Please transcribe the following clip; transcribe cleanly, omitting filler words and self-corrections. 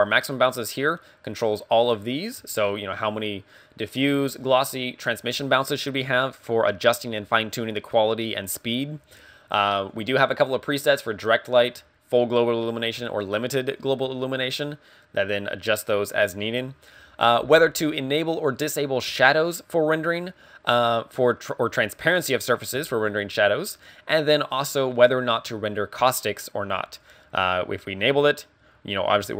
Our maximum bounces here controls all of these. So, how many diffuse, glossy, transmission bounces should we have for adjusting and fine-tuning the quality and speed. We do have a couple of presets for direct light, full global illumination, or limited global illumination that then adjust those as needed. Whether to enable or disable shadows for rendering, or transparency of surfaces for rendering shadows, and then also whether or not to render caustics or not. If we enable it, obviously